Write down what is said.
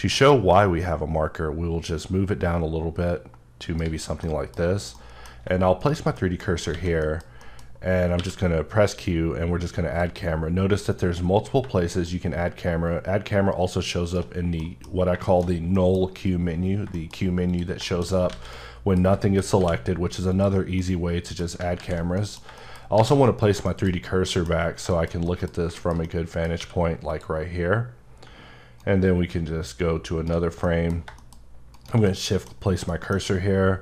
To show why we have a marker, we will just move it down a little bit to maybe something like this. And I'll place my 3D cursor here, and I'm just going to press Q, and we're just going to add camera. Notice that there's multiple places you can add camera. Add camera also shows up in the what I call the null Q menu, the Q menu that shows up when nothing is selected, which is another easy way to just add cameras. I also want to place my 3D cursor back so I can look at this from a good vantage point, like right here. And then we can just go to another frame. I'm going to place my cursor here.